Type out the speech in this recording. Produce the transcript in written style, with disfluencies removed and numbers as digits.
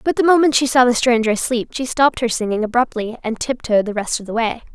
But the moment she saw the stranger asleep, she stopped her singing abruptly and tiptoed the rest of the way.